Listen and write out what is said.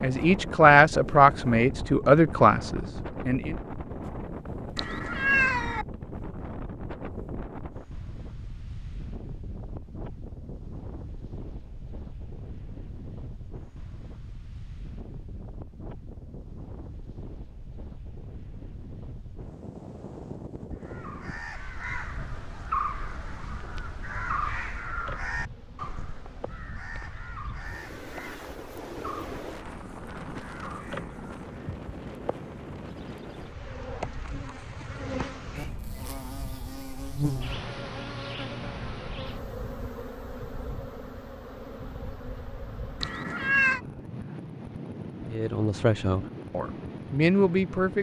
as each class approximates to other classes and on the threshold. Min will be perfect.